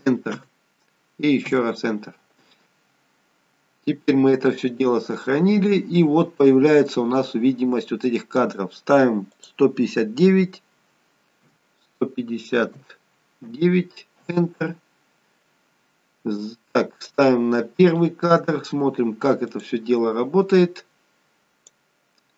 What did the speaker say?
Enter. И еще раз Enter. Теперь мы это все дело сохранили. И вот появляется у нас видимость вот этих кадров. Ставим 159. 159. Enter. Так, ставим на первый кадр. Смотрим, как это все дело работает.